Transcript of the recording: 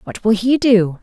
What will he do?